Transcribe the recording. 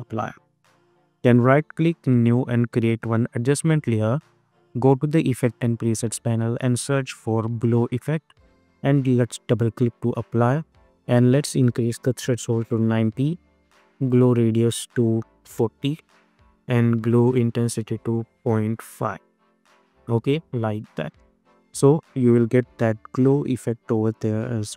apply. Then right click new and create one adjustment layer. Go to the effect and presets panel and search for blow effect, and let's double click to apply, and let's increase the threshold to 90, glow radius to 40 and glow intensity to 0.5. okay, like that. So you will get that glow effect over there as